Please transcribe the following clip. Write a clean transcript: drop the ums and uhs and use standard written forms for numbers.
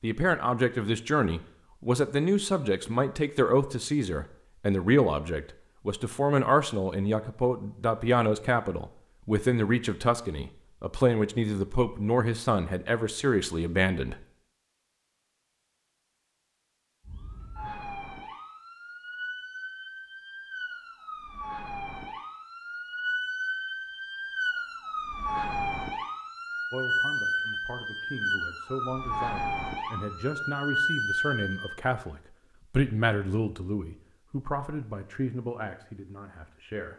The apparent object of this journey was that the new subjects might take their oath to Caesar, and the real object was to form an arsenal in Jacopo d'Appiano's capital, within the reach of Tuscany, a plan which neither the Pope nor his son had ever seriously abandoned. Loyal conduct on the part of a king who had so long desired and had just now received the surname of Catholic, but it mattered little to Louis, who profited by treasonable acts he did not have to share.